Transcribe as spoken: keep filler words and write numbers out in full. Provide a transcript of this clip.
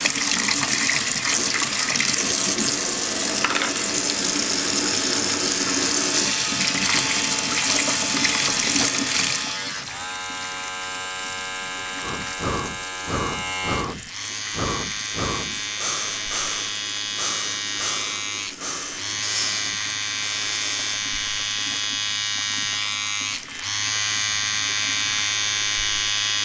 (no speech)